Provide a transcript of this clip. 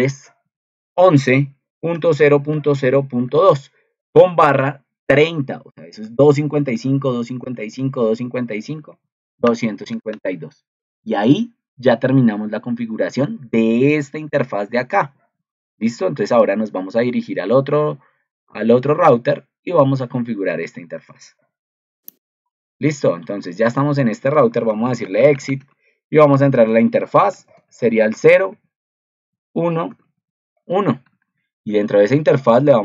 es 11.0.0.2 con barra 30. O sea, eso es 255, 255, 255, 252. Y ahí ya terminamos la configuración de esta interfaz de acá. ¿Listo? Entonces ahora nos vamos a dirigir al otro router y vamos a configurar esta interfaz. ¿Listo? Entonces ya estamos en este router, vamos a decirle exit y vamos a entrar a la interfaz, serial 0, 1, 1. Y dentro de esa interfaz le vamos